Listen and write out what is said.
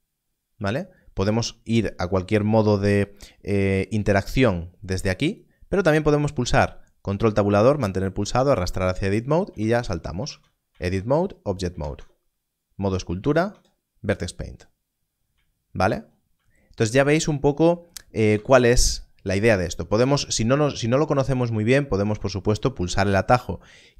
¿vale? Podemos ir a cualquier modo de interacción desde aquí, pero también podemos pulsar control tabulador, mantener pulsado, arrastrar hacia Edit Mode y ya saltamos. Edit Mode, Object Mode. Modo escultura, Vertex Paint. ¿Vale? Entonces ya veis un poco cuál es la idea de esto. Podemos, si no lo conocemos muy bien, podemos por supuesto pulsar el atajo